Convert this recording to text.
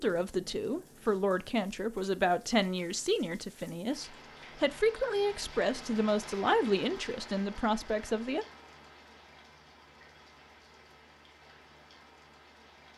of the two, for Lord Cantrip was about 10 years senior to Phineas, had frequently expressed the most lively interest in the prospects of the